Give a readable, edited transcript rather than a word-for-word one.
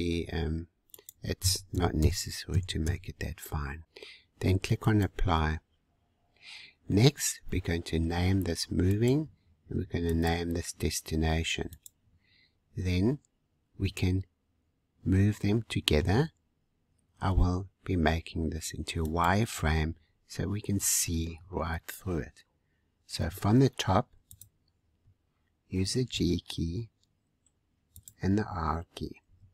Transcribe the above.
it's not necessary to make it that fine. Then click on apply. Next, we're going to name this moving, and we're going to name this destination. Then we can move them together. I will be making this into a wireframe so we can see right through it. So from the top, use the G key and the R key.